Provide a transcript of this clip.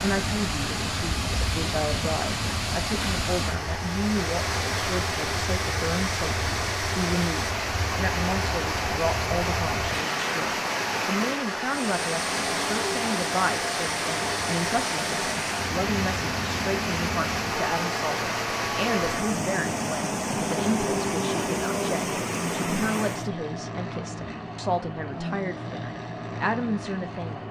And I told you that she was about to die. I took him to full ground. You knew what to do for the sake of her own safety. We removed. And that monster was dropped all the time she was destroyed. The morning the founding recollection was first saying goodbye to Sir Stan, and entrusting to him a loving message straight from the heart to Adam Salter, and that his Baron went with an impulse which she could not check. She put her lips to his and kissed him. Salton had retired for the night. Adam and Sir Nathaniel